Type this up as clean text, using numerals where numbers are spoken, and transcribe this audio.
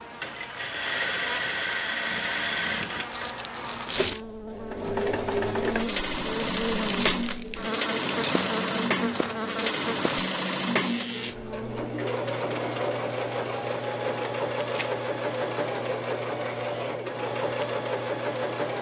(no speech)